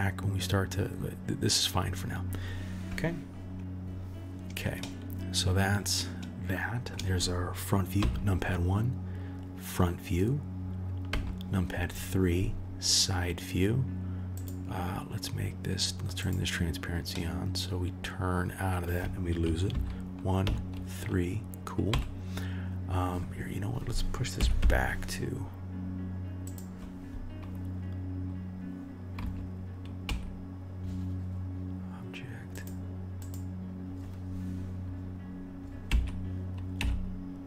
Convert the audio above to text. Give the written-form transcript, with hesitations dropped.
back when we start to, this is fine for now. Okay. Okay, so that's that. There's our front view, numpad 1, front view, numpad 3, side view. Let's make this, let's turn this transparency on. So we turn out of that and we lose it. 1, 3, cool. Here, you know what, let's push this back to,